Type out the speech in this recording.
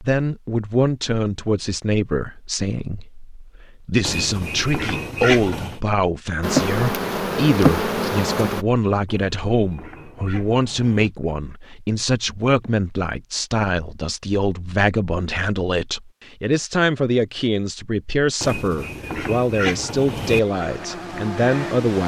Then would one turn towards his neighbor, saying, "This is some tricky old bow fancier. Either he has got one like it at home, or he wants to make one. In such workmanlike style does the old vagabond handle it." It is time for the Achaeans to prepare supper while there is still daylight, and then otherwise